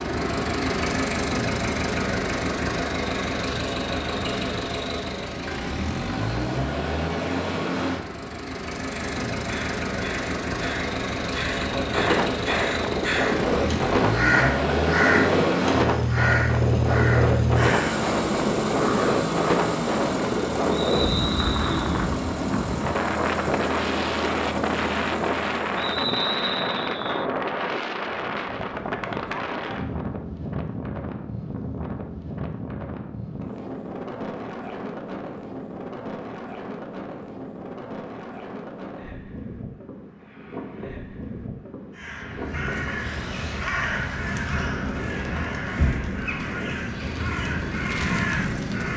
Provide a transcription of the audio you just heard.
(no speech)